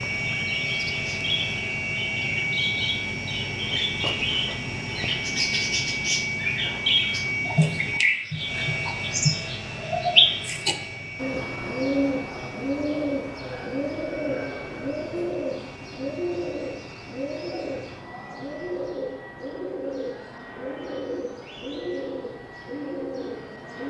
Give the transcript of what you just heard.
(no speech)